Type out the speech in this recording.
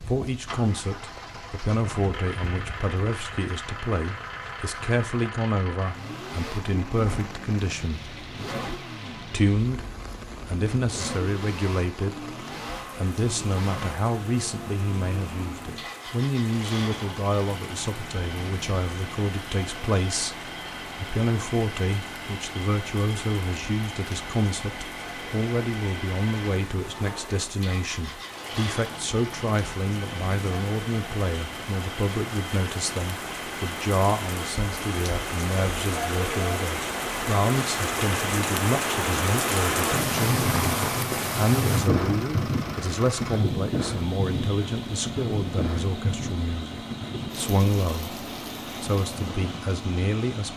For each concert, the pianoforte on which Paderewski is to play is carefully gone over and put in perfect condition, tuned and if necessary regulated, and this no matter how recently he may have used it. When the amusing little dialogue at the supper table which I have recorded takes place, the pianoforte which the virtuoso has used at his concert already will be on the way to its next destination, defects so trifling that neither an ordinary player nor the public would notice them would jar on the sensitive ear and nerves of virtuosos. Brahms has contributed much that is noteworthy to and as a rule it is less complex and more intelligently scored than his orchestral music, swung low, so as to be as nearly as